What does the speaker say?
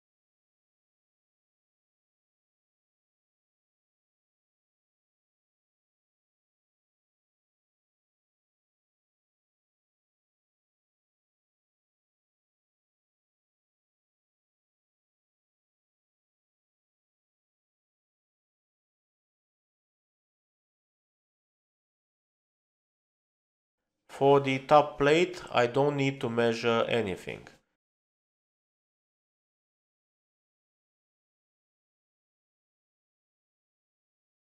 For the top plate, I don't need to measure anything.